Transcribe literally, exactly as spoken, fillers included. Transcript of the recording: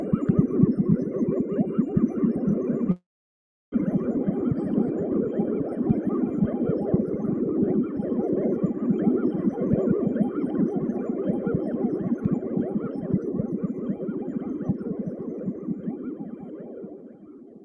(no speech)